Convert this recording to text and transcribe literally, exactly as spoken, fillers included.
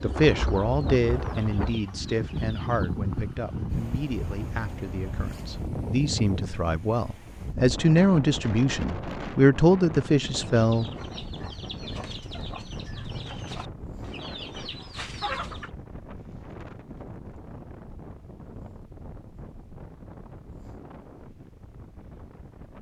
The fish were all dead and indeed stiff and hard when picked up immediately after the occurrence. These seem to thrive well. As to narrow distribution, we are told that the fishes fell